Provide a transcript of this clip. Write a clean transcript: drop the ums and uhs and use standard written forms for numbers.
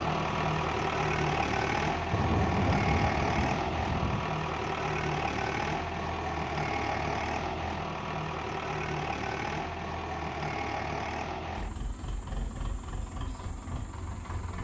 (no speech)